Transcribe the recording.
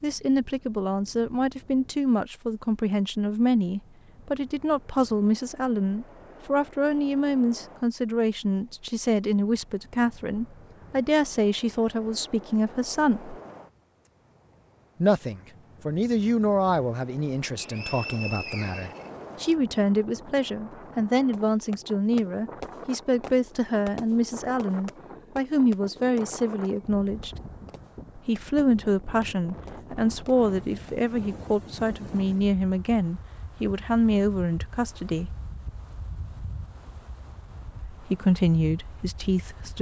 This inapplicable answer might have been too much for the comprehension of many, but it did not puzzle Mrs. Allen, for after only a moment's consideration she said in a whisper to Catherine, "I dare say she thought I was speaking of her son." "Nothing, for neither you nor I will have any interest in talking about the matter." She returned it with pleasure, and then advancing still nearer, he spoke both to her and Mrs. Allen, by whom he was very civilly acknowledged. He flew into a passion, and swore that if ever he caught sight of me near him again, he would hand me over into custody. He continued, his teeth still